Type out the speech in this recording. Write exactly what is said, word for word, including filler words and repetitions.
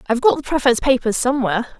I've got the Profess's papers somewhere.